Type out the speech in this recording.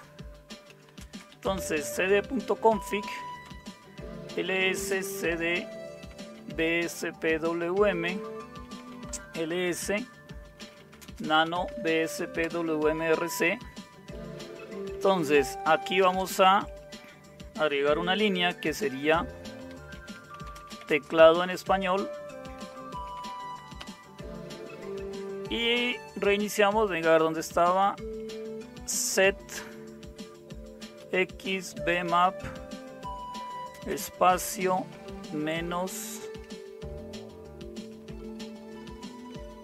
Entonces cd.config ls cd bspwm ls nano bspwmrc. Entonces aquí vamos a agregar una línea que sería teclado en español y reiniciamos. Venga, a ver dónde estaba. Set xbmap espacio menos